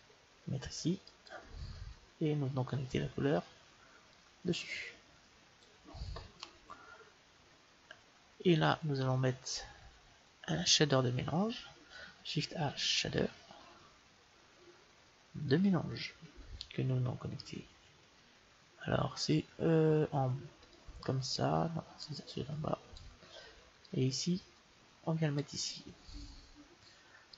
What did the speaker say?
mettre ici et maintenant connecter la couleur dessus. Et là nous allons mettre un shader de mélange, Shift A shader de mélange que nous allons connecter. Alors c'est comme ça, non, c'est ça, celui d'en bas, et ici on vient le mettre ici.